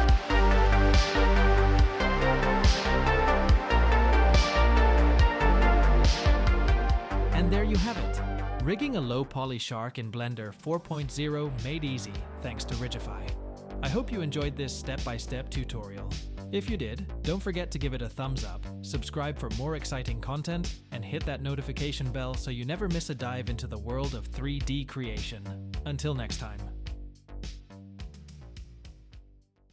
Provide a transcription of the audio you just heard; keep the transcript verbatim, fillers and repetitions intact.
And there you have it. Rigging a low poly shark in Blender four point oh made easy thanks to Ridgify. I hope you enjoyed this step-by-step tutorial. If you did, don't forget to give it a thumbs up, subscribe for more exciting content, and hit that notification bell so you never miss a dive into the world of three D creation. Until next time.